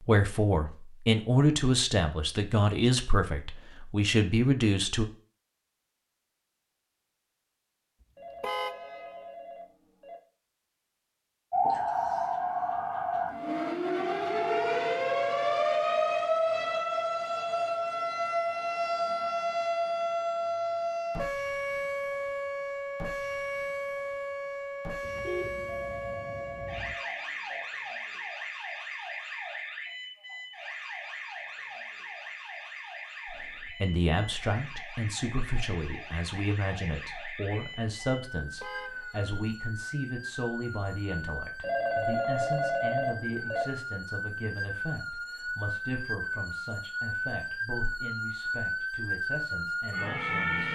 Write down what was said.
Wherefore, in order to establish that God is perfect, we should be reduced to in the abstract and superficially as we imagine it, or as substance as we conceive it solely by the intellect. The essence and of the existence of a given effect must differ from such effect both in respect to its essence and also in respect